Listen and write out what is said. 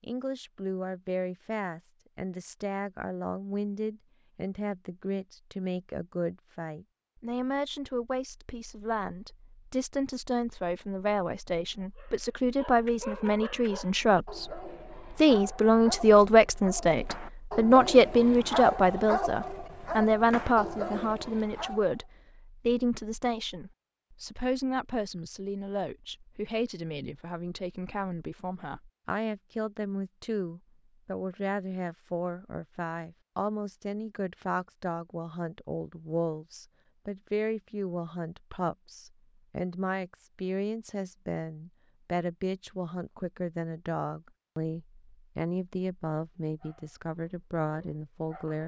English Blue are very fast, and the stag are long-winded and have the grit to make a good fight. They emerged into a waste piece of land, distant a stone's throw from the railway station, but secluded by reason of many trees and shrubs. These, belonging to the old Rexton estate, had not yet been rooted up by the builder, and there ran a path through the heart of the miniature wood, leading to the station. Supposing that person was Selina Loach, who hated Amelia for having taken Caranby from her. I have killed them with 2, but would rather have 4 or 5. Almost any good fox dog will hunt old wolves, but very few will hunt pups, and my experience has been that a bitch will hunt quicker than a dog. Any of the above may be discovered abroad in the full glare